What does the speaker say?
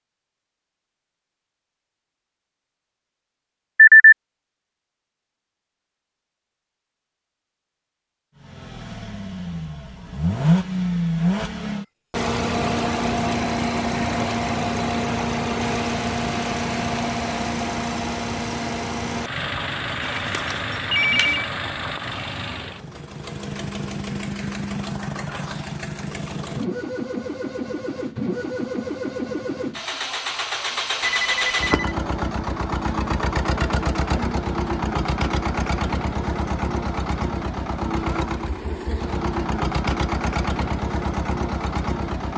(no speech)